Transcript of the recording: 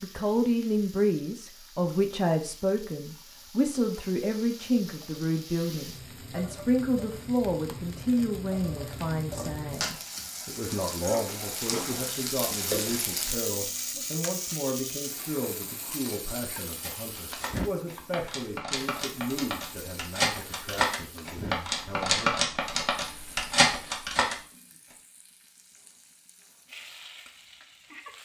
The cold evening breeze, of which I have spoken, whistled through every chink of the rude building, and sprinkled the floor with a continual rain of fine sand. It was not long before she had forgotten her recent peril, and once more became filled with the cruel passion of the hunter. It was especially illicit moods that had magic attraction for Boone, however.